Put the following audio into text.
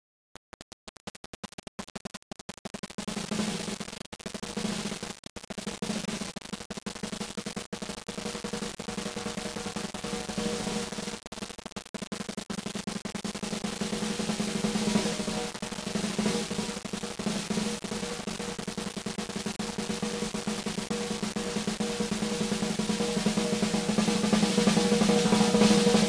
(no speech)